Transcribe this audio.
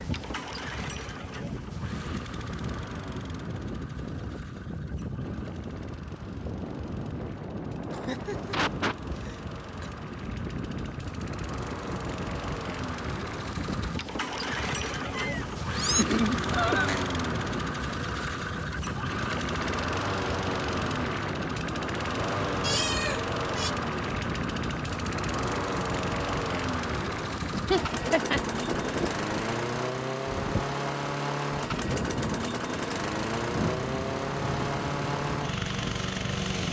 (no speech)